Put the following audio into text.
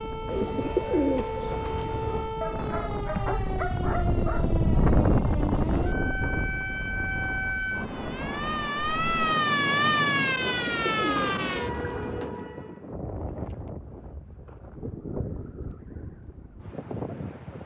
(no speech)